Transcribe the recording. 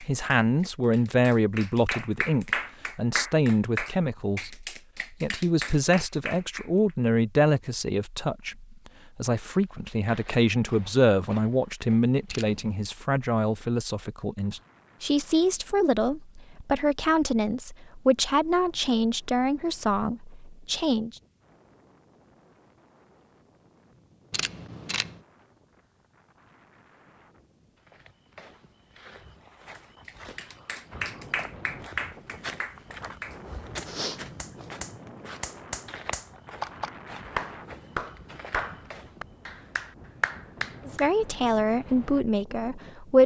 His hands were invariably blotted with ink and stained with chemicals, yet he was possessed of extraordinary delicacy of touch, as I frequently had occasion to observe when I watched him manipulating his fragile philosophical instrument. She ceased for a little, but her countenance, which had not changed during her song, changed. Very tailor and bootmaker would